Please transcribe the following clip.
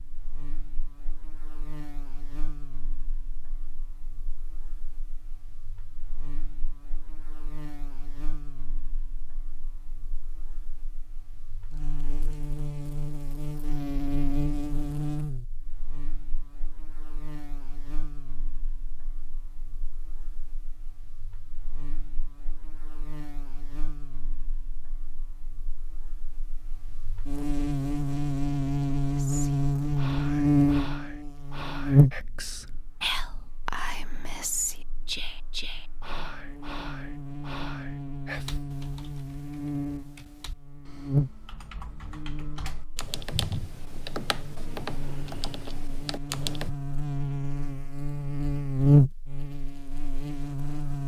X L I miss you. J I F